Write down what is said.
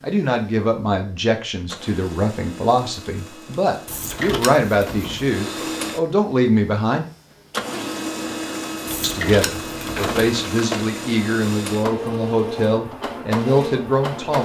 I do not give up my objections to the roughing philosophy, but you're right about these shoes. Oh, don't leave me behind. Together, her face visibly eager in the glow from the hotel, and Milt had grown tall.